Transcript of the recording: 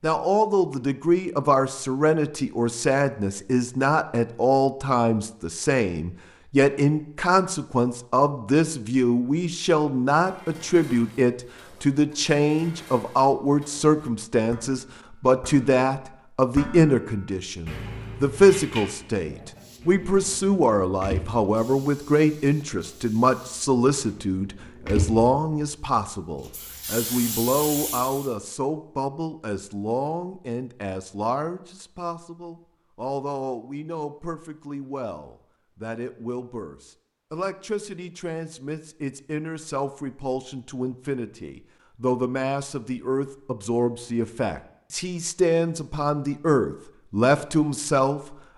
Now, although the degree of our serenity or sadness is not at all times the same, yet in consequence of this view, we shall not attribute it to the change of outward circumstances, but to that of the inner condition, the physical state. We pursue our life, however, with great interest and much solicitude as long as possible, as we blow out a soap bubble as long and as large as possible, although we know perfectly well that it will burst. Electricity transmits its inner self-repulsion to infinity, though the mass of the earth absorbs the effect. He stands upon the earth, left to himself,